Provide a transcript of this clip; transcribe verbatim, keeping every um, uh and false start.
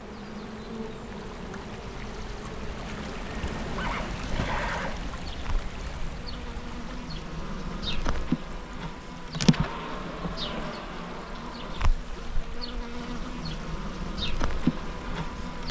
(no speech)